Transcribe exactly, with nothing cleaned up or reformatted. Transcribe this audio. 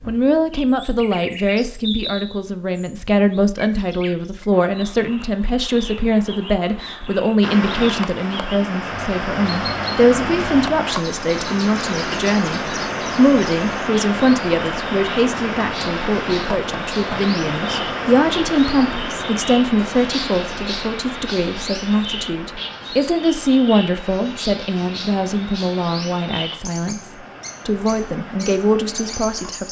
When Marilla came up for the light, various skimpy articles of raiment scattered most untidily over the floor, and a certain tempestuous appearance of the bed were the only indications of any presence save her own. There was a brief interruption that spoke to the monotony of the journey. Mulrady, who was in front of the others, rode hastily back to report the approach of a troop of Indians. The Argentine pampas extend from the thirty-fourth to the fortieth degree of southern latitude. "Isn't the sea wonderful?" said Anne, rousing from a long, wide-eyed silence. To avoid them, and gave orders to his party to have